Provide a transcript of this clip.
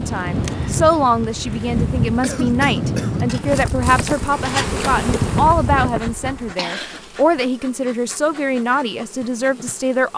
time, so long that she began to think it must be night, and to fear that perhaps her papa had forgotten all about having sent her there, or that he considered her so very naughty as to deserve to stay there